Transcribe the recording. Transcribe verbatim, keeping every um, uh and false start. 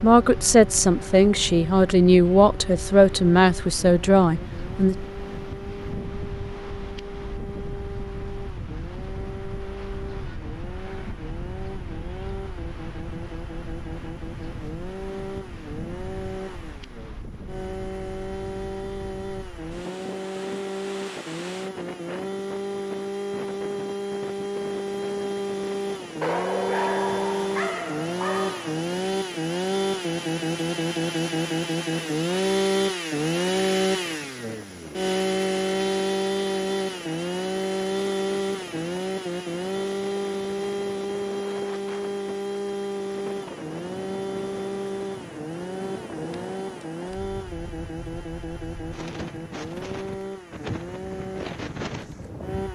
Margaret said something, she hardly knew what. Her throat and mouth were so dry, and the